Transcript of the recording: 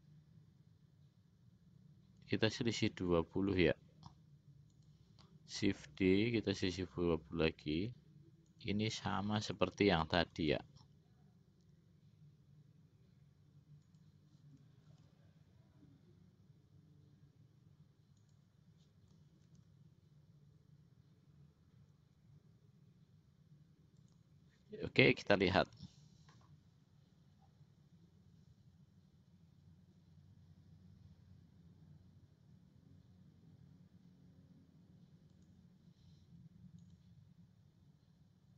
kita selisih 20 ya, shift D kita selisih 20 lagi. Ini sama seperti yang tadi ya. Oke, kita lihat.